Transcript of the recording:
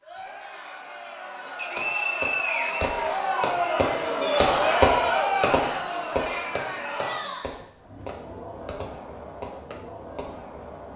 (no speech)